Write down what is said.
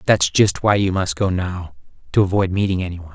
That's just why you must go now, to avoid meeting anyone.